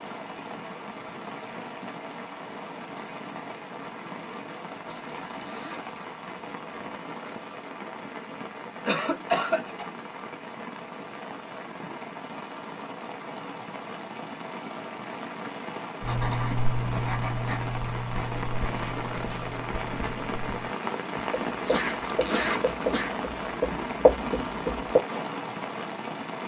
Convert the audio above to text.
(no speech)